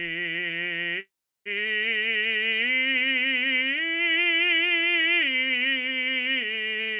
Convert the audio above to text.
(no speech)